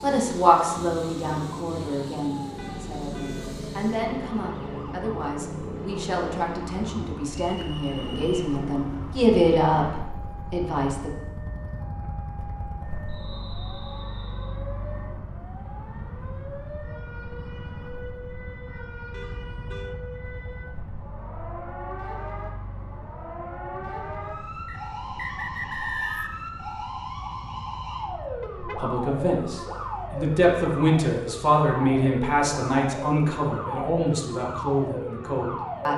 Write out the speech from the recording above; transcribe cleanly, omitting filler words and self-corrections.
Let us walk slowly down the corridor again, said Edmund, and then come up. Otherwise, we shall attract attention to be standing here and gazing at them. Give it up, advised the... Public of Venice. In the depth of winter, his father had made him pass the nights uncovered and almost without clothing in the cold.